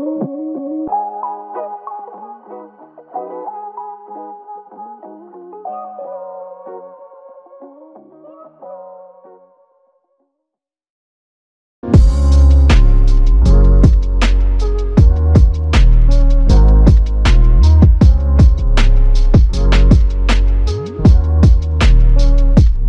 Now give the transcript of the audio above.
(no speech)